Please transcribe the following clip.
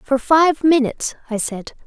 "For 5 minutes," I said.